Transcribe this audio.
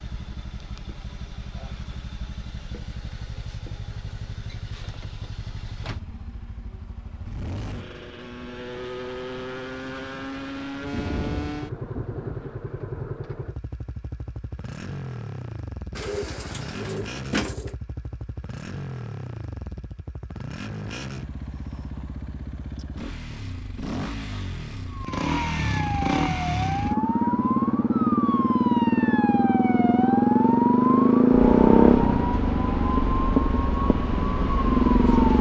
(no speech)